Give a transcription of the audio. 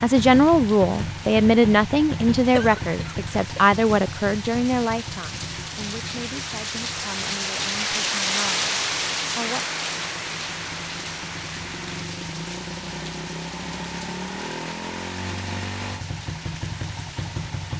As a general rule, they admitted nothing into their records except either what occurred during their lifetime, and which may be said to have come under their own personal knowledge, or what